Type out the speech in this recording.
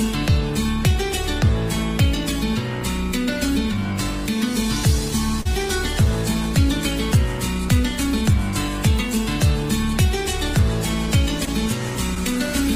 (no speech)